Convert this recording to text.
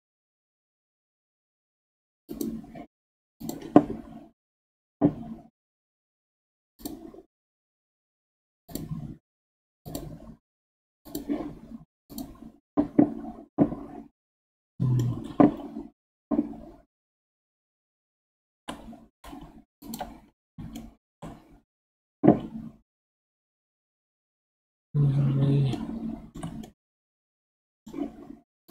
Rồi.